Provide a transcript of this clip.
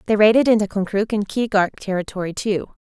They raided into Konkruk and Kigark territory too.